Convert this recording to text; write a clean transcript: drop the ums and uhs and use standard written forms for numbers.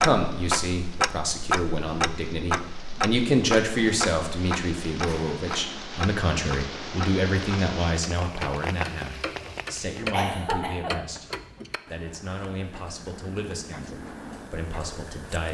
You see, the prosecutor went on with dignity. And you can judge for yourself, Dmitry Fyodorovich. On the contrary, we'll do everything that lies in our power in that matter. Set your mind completely at rest. That it's not only impossible to live as Catholic, but impossible to die